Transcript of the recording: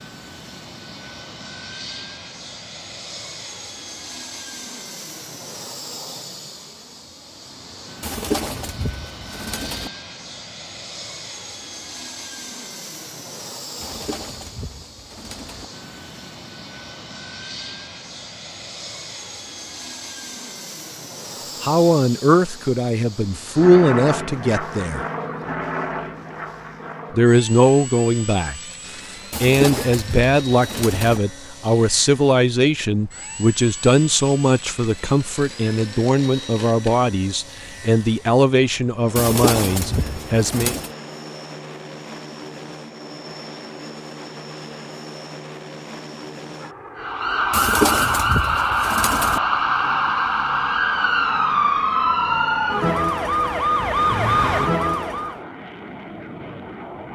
How on earth could I have been fool enough to get there? There is no going back. And as bad luck would have it, our civilization, which has done so much for the comfort and adornment of our bodies and the elevation of our minds, has made